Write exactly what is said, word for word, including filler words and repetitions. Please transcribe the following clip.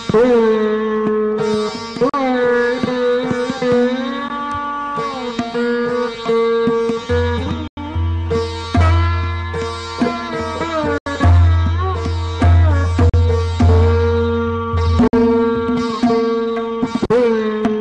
(no speech)